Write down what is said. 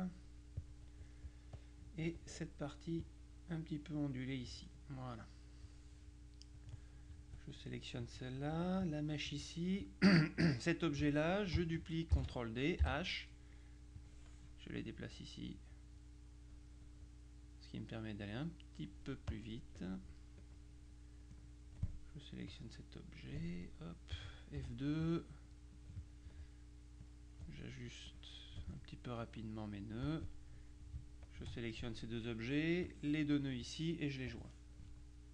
et cette partie un petit peu ondulée ici. Voilà. Je sélectionne celle-là, la mèche ici, cet objet-là, je duplique, CTRL D, H, je les déplace ici, ce qui me permet d'aller un petit peu plus vite. Je sélectionne cet objet, hop, F2, j'ajuste un petit peu rapidement mes nœuds, je sélectionne ces deux objets, les deux nœuds ici et je les joins.